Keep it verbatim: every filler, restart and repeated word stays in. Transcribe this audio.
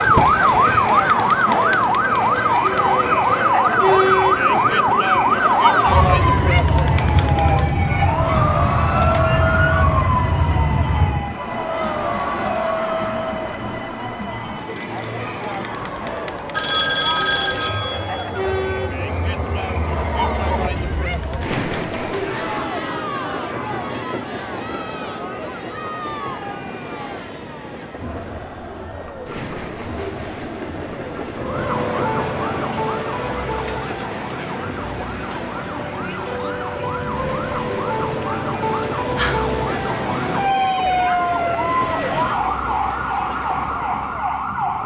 (no speech)